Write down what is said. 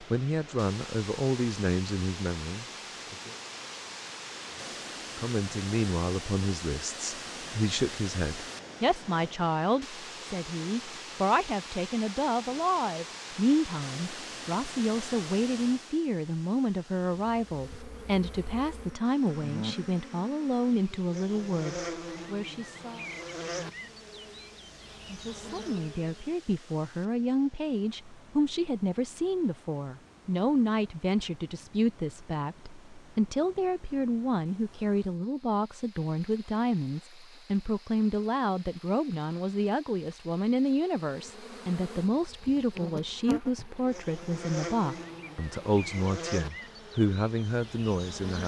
When he had run over all these names in his memory, commenting meanwhile upon his lists, he shook his head. "Yes, my child," said he, "for I have taken a dove alive." Meantime, Graciosa waited in fear the moment of her arrival, and to pass the time away she went all alone into a little wood, where she saw, until suddenly there appeared before her a young page whom she had never seen before. No knight ventured to dispute this fact, until there appeared one who carried a little box adorned with diamonds, and proclaimed aloud that Grognon was the ugliest woman in the universe, and that the most beautiful was she whose portrait was in the box. And to old Noirtier, who, having heard the noise in the house,